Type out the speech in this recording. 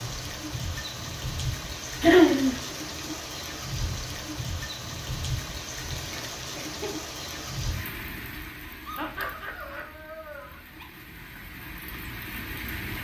(no speech)